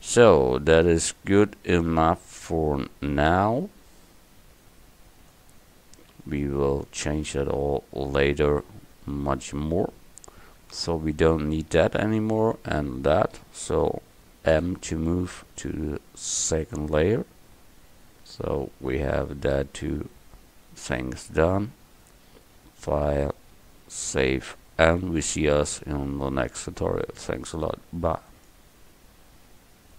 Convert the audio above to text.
So that is good enough for now. We will change that all later much more. So we don't need that anymore and that. So M to move to the second layer. So we have that two things done. File, save, and we see us in the next tutorial. Thanks a lot. Bye.